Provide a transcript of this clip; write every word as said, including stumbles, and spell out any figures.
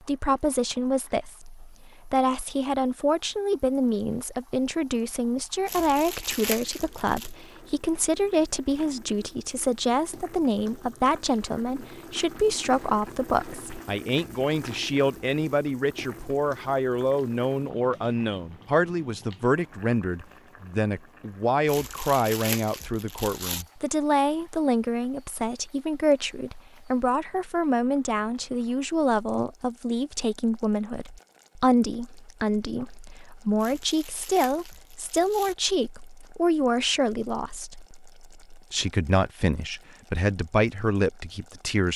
The proposition was this, that as he had unfortunately been the means of introducing Mister Alaric Tudor to the club, he considered it to be his duty to suggest that the name of that gentleman should be struck off the books. I ain't going to shield anybody rich or poor, high or low, known or unknown. Hardly was the verdict rendered than a wild cry rang out through the courtroom. The delay, the lingering, upset even Gertrude, and brought her for a moment down to the usual level of leave-taking womanhood. Undie, Undie, more cheek still, still more cheek, or you are surely lost. She could not finish, but had to bite her lip to keep the tears